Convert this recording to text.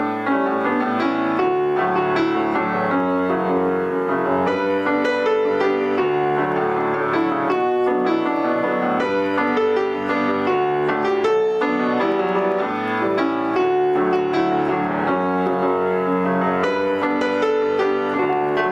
(no speech)